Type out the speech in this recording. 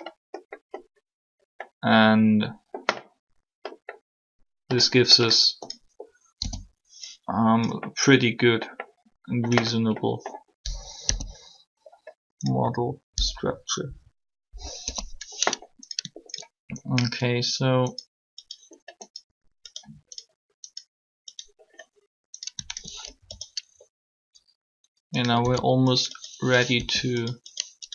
and this gives us a pretty good and reasonable model structure. Okay, so now we're almost ready to